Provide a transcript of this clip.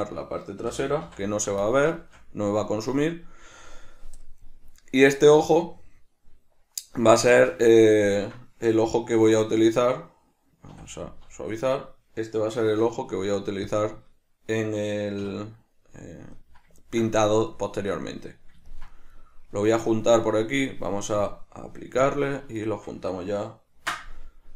la parte trasera, que no se va a ver, no me va a consumir. Y este ojo va a ser el ojo que voy a utilizar. Vamos a suavizar. Este va a ser el ojo que voy a utilizar en el pintado posteriormente. Lo voy a juntar por aquí, vamos a aplicarle y lo juntamos ya